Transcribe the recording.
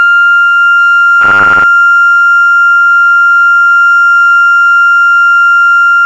(no speech)